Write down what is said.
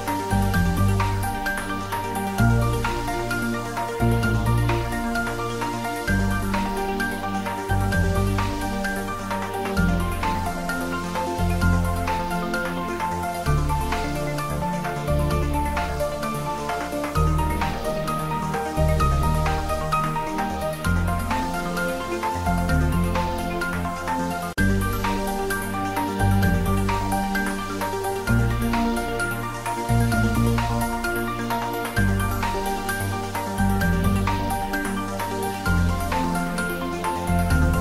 (no speech)